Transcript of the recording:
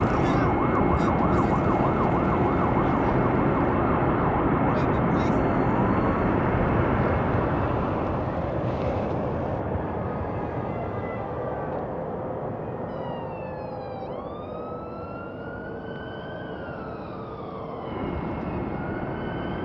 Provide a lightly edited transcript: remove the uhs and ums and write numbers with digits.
(no speech)